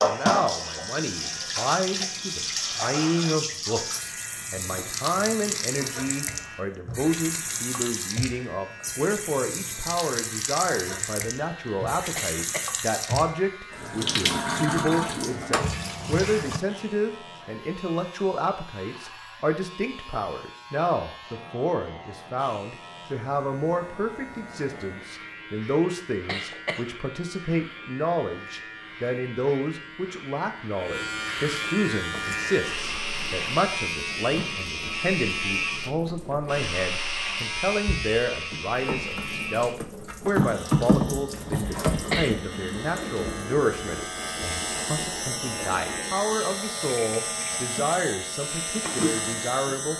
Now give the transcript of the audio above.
Now my money is tied to the buying of books, and my time and energy are devoted to the reading of. Wherefore each power desires by the natural appetite that object which is suitable to itself. Whether the sensitive and intellectual appetites are distinct powers. Now the form is found to have a more perfect existence in those things which participate knowledge than in those which lack knowledge. Miss Susan insists that much of this light and dependency falls upon my head, compelling there a dryness of the scalp, whereby the follicles have been deprived of their natural nourishment and consequently die. The power of the soul desires some particular desirable